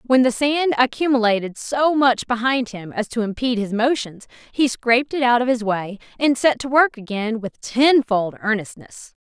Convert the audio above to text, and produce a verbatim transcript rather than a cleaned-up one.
When the sand accumulated so much behind him as to impede his motions, he scraped it out of his way and set to work again with tenfold earnestness.